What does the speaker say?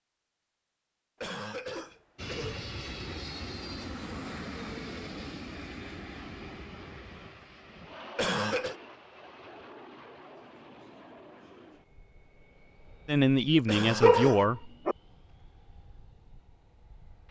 And in the evening, as of yore,